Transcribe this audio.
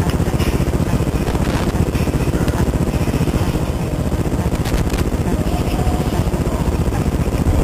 (no speech)